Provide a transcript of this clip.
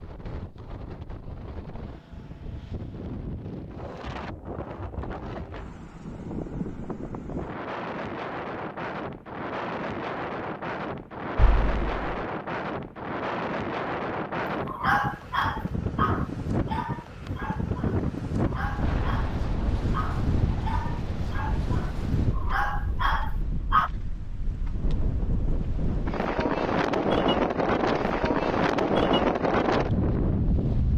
(no speech)